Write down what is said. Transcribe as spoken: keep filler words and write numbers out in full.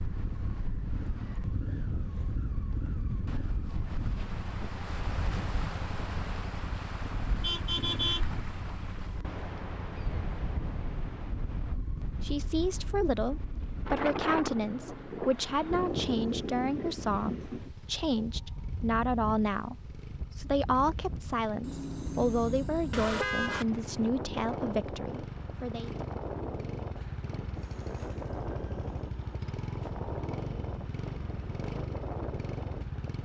She ceased for a little, but her countenance, which had not changed during her song, changed not at all now. So they all kept silence, although they were rejoicing in this new tale of victory, for they